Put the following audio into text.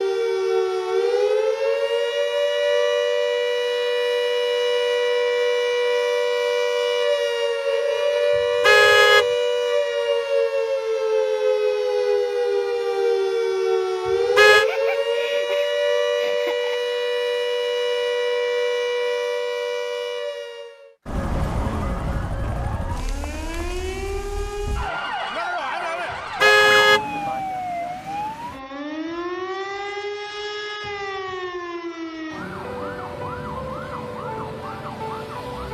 (no speech)